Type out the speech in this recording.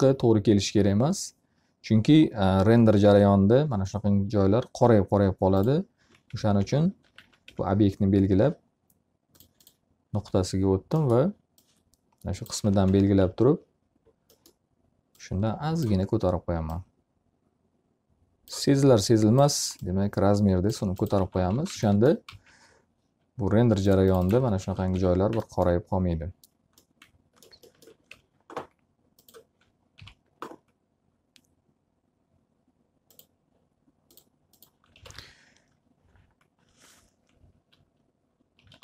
ochiqqa to'g'ri kelishi kerak emas. Chunki render jarayonida mana shunaqa joylar qorayib qoladi. O'shaning uchun bu obyektni belgilab nuqtasiga o'tdim va mana shu qismidan belgilab turib shundan ozgina ko'tarib qo'yaman. Sezilar-sezilmas, demak, razmerda uni ko'tarib qo'yamiz. O'shanda bu render jarayonida mana shunaqangi joylar bir qorayib qolmaydi.